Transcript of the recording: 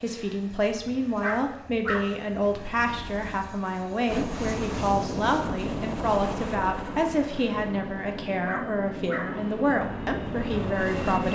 His feeding place, meanwhile, may be an old pasture half a mile away, where he calls loudly and frolics about as if he had never a care or a fear in the world, where he very providently